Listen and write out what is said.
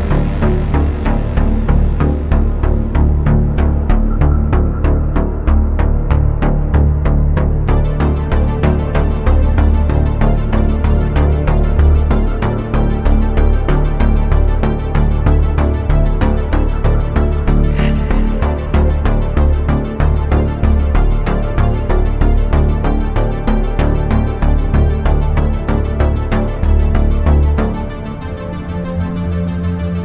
(no speech)